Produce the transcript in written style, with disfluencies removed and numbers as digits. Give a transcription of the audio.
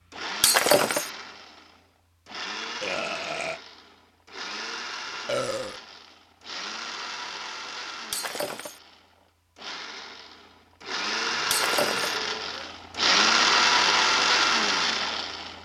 (no speech)